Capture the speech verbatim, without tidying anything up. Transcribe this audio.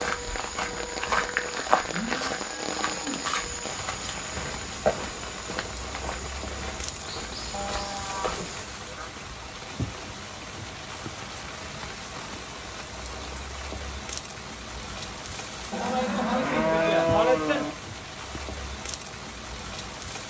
Haletten